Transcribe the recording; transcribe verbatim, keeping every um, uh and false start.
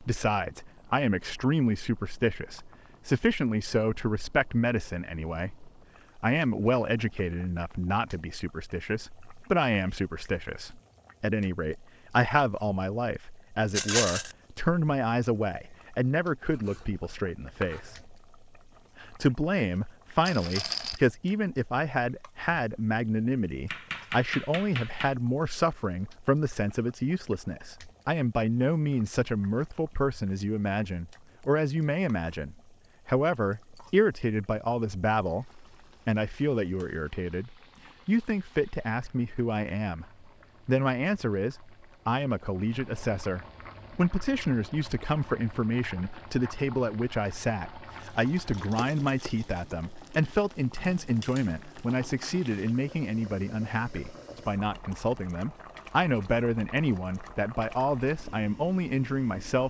Besides, I am extremely superstitious, sufficiently so to respect medicine anyway. I am well educated enough not to be superstitious, but I am superstitious. At any rate, I have all my life, as it were, turned my eyes away, and never could look people straight in the face. To blame, finally, because even if I had had magnanimity, I should only have had more suffering from the sense of its uselessness. I am by no means such a mirthful person as you imagine, or as you may imagine. However, irritated by all this babble, and I feel that you are irritated, you think fit to ask me who I am. Then my answer is, I am a collegiate assessor. When petitioners used to come for information to the table at which I sat, I used to grind my teeth at them, and felt intense enjoyment when I succeeded in making anybody unhappy, by not consulting them. I know better than anyone that by all this I am only injuring myself